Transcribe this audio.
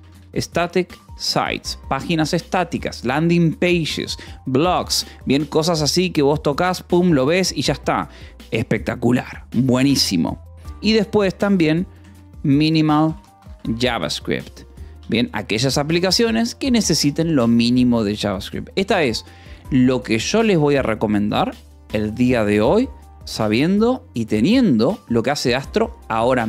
Static sites, páginas estáticas, landing pages, blogs, bien, cosas así que vos tocas, pum, lo ves y ya está. Espectacular, buenísimo. Y después también minimal JavaScript. Bien, aquellas aplicaciones que necesiten lo mínimo de JavaScript. Esta es lo que yo les voy a recomendar el día de hoy, sabiendo y teniendo lo que hace Astro ahora